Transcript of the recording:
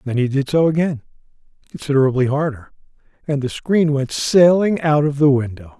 Then he did so again, considerably harder, and the screen went sailing out of the window.